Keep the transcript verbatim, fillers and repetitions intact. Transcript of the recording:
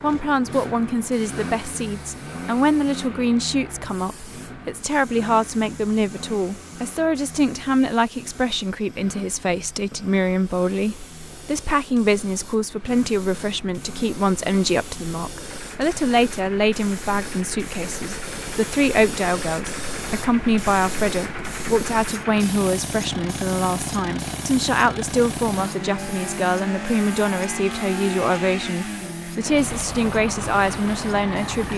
One plants what one considers the best seeds, and when the little green shoots come up, it's terribly hard to make them live at all. I saw a distinct Hamlet-like expression creep into his face, stated Miriam boldly. This packing business calls for plenty of refreshment to keep one's energy up to the mark. A little later, laden with bags and suitcases, the three Oakdale girls, accompanied by Alfredo, walked out of Wayne Hall as freshmen for the last time. Tim shut out the still form of the Japanese girl, and the prima donna received her usual ovation. The tears that stood in Grace's eyes were not alone a tribute